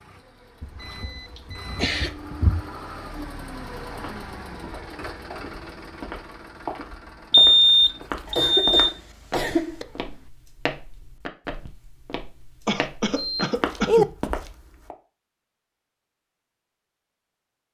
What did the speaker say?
(no speech)